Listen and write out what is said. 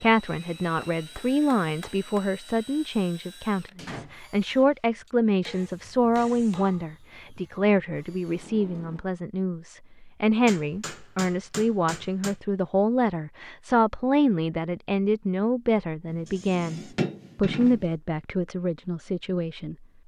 Catherine had not read 3 lines before her sudden change of countenance and short exclamations of sorrowing wonder declared her to be receiving unpleasant news, and Henry, earnestly watching her through the whole letter, saw plainly that it ended no better than it began. Pushing the bed back to its original situation,